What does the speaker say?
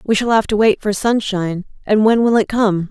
We shall have to wait for sunshine, and when will it come?